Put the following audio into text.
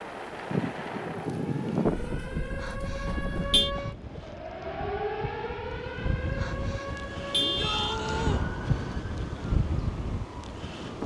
(no speech)